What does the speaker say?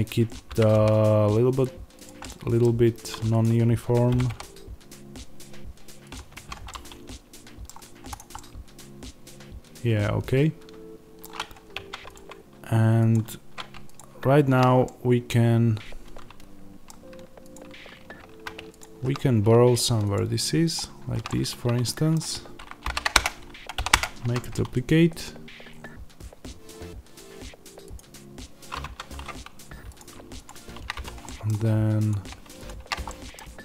make it a little bit non-uniform. Yeah, okay. And right now we can borrow some vertices, like this for instance. Make a duplicate. And then